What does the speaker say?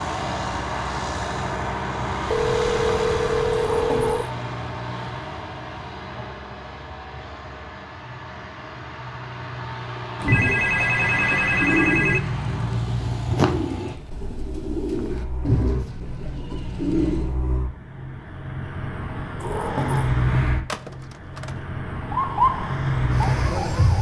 (no speech)